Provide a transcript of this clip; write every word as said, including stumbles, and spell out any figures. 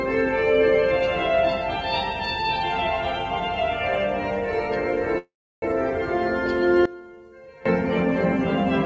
(no speech)